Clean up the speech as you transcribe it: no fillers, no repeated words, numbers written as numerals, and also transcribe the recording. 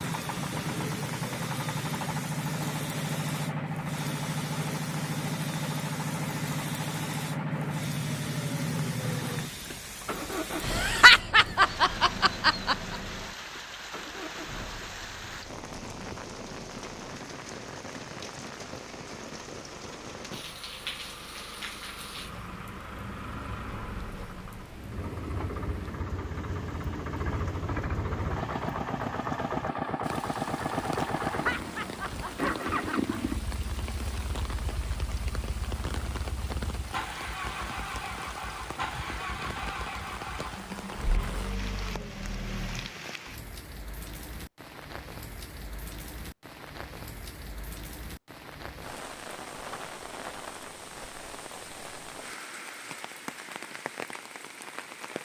(no speech)